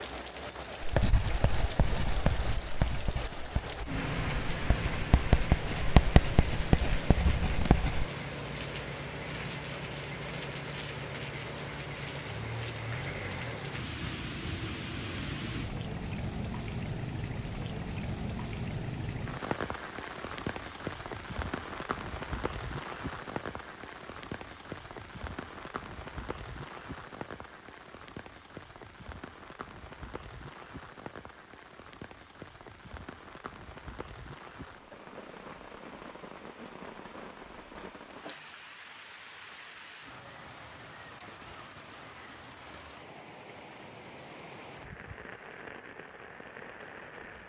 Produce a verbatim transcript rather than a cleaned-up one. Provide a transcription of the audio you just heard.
(no speech)